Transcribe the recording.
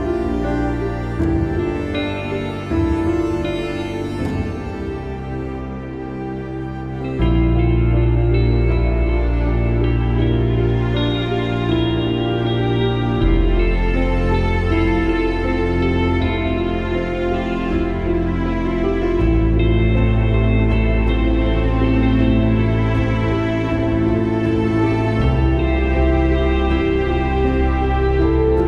(no speech)